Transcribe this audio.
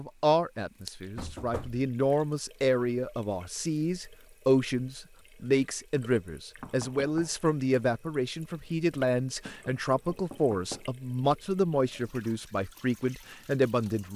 of our atmospheres throughout the enormous area of our seas, oceans, lakes, and rivers, as well as from the evaporation from heated lands and tropical forests of much of the moisture produced by frequent and abundant